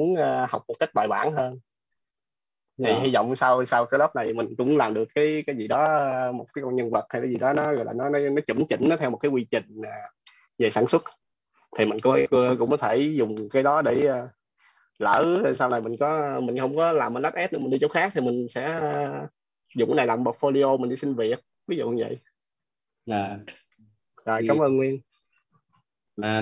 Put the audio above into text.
học một cách bài bản hơn. Thì hy vọng sau cái lớp này mình cũng làm được cái gì đó, một cái con nhân vật hay cái gì đó nó gọi là nó chuẩn chỉnh, nó theo một cái quy trình về sản xuất, thì mình cũng có thể dùng cái đó để lỡ sau này mình không có làm bên SS nữa, mình đi chỗ khác thì mình sẽ dùng cái này làm portfolio mình đi xin việc, ví dụ như vậy. Rồi, cảm ơn Nguyên.